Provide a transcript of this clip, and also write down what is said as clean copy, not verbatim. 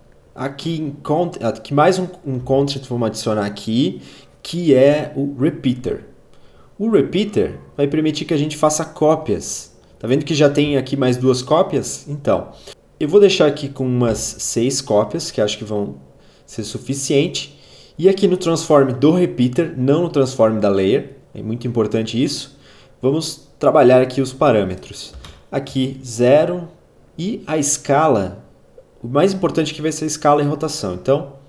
Aqui mais um concept vamos adicionar aqui, que é o repeater. O repeater vai permitir que a gente faça cópias. Tá vendo que já tem aqui mais 2 cópias? Então, eu vou deixar aqui com umas 6 cópias, que acho que vão ser suficiente. E aqui no transform do repeater, não no transform da layer, é muito importante isso. Vamos trabalhar aqui os parâmetros. Aqui 0 e a escala, o mais importante aqui vai ser a escala e rotação. Então,